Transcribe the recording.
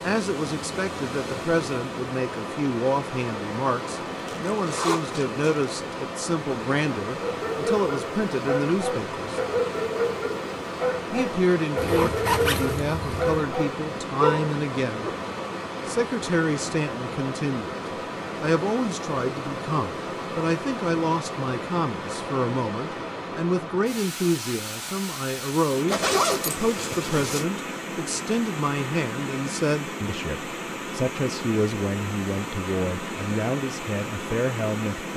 As it was expected that the president would make a few offhand remarks, no one seems to have noticed its simple grandeur until it was printed in the newspapers. He appeared in court on behalf of colored people time and again. Secretary Stanton continued, "I have always tried to be calm, but I think I lost my calmness for a moment, and with great enthusiasm I arose, approached the president, extended my hand, and said, 'Bishop, such as he was when he went to war, and round his head a fair helmet